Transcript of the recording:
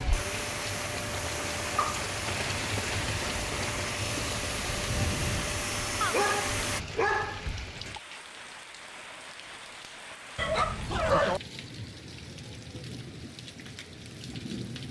(no speech)